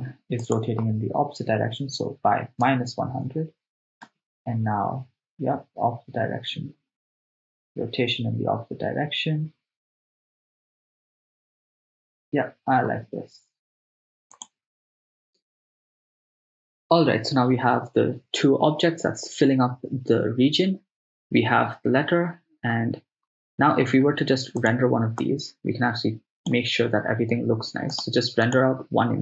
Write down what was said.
is rotating in the opposite direction, so by -100. And now, yep, opposite direction, rotation in the opposite direction. Yep, I like this. Alright, so now we have the two objects that's filling up the region. We have the letter, and now if we were to just render one of these, we can actually make sure that everything looks nice. So just render out one